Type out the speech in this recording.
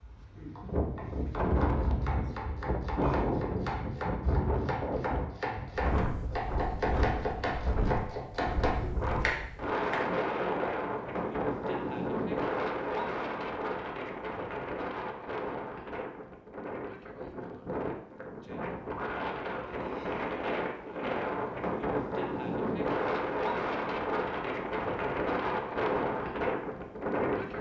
Roger.